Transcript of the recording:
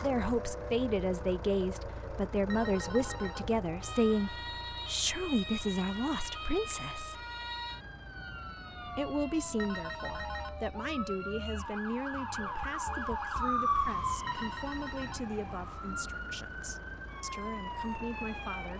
Their hopes faded as they gazed, but their mothers whispered together, saying, "Surely this is our lost princess." It will be seen, therefore, that my duty has been merely to pass the book through the press conformably to the above instructions. And accompanied my father